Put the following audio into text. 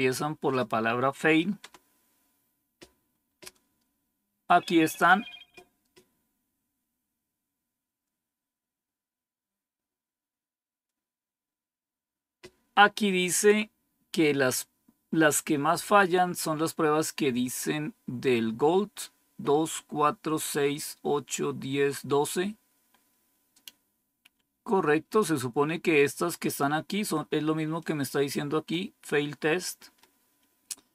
empiezan por la palabra fail. Aquí están. Aquí dice que las que más fallan son las pruebas que dicen del Gold 2, 4, 6, 8, 10, 12. Correcto, se supone que estas que están aquí es lo mismo que me está diciendo aquí, fail test.